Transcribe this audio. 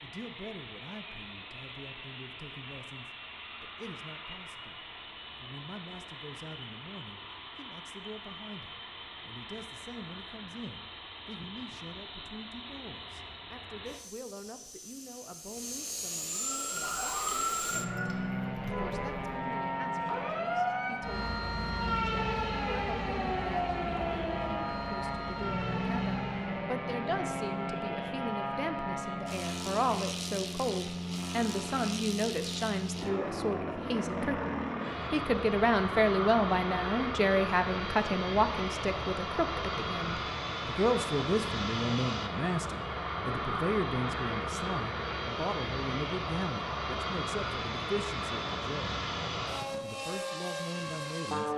A deal better would I pay you to have the opportunity of taking lessons, but it is not possible. For when my master goes out in the morning, he locks the door behind him, and he does the same when he comes in, leaving me shut up between two doors. After this, we'll learn up that you know a bull moose from a mule or a buck. Of course, that time when he asked for those, he told me that we were hoping that you would keep close to the door of the cabin. But there does seem to be a feeling of dampness in the air, for all it's so cold, and the sun, you notice, shines through a sort of hazy curtain. He could get around fairly well by now, Jerry having cut him a walking stick with a crook at the end. The girls feel this from being unknown to the master, but the purveyor brings me on the side a bottle holding a good gallon, which makes up for the deficiency of the jug. The first love hand by maidens